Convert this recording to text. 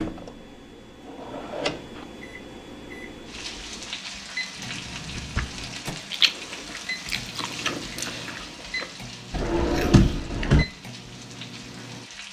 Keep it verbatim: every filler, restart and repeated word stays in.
(no speech)